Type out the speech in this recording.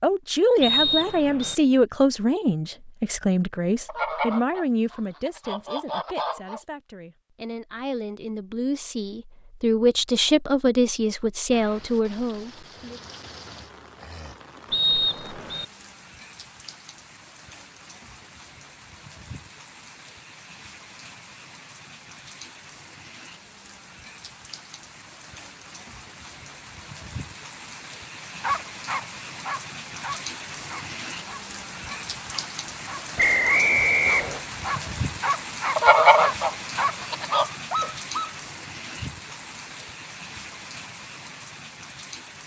"Oh, Julia, how glad I am to see you at close range!" exclaimed Grace. "Admiring you from a distance isn't a bit satisfactory." And an island in the blue sea, through which the ship of Odysseus would sail toward home.